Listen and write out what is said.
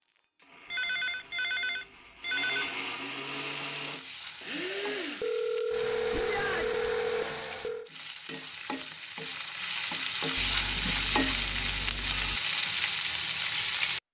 (no speech)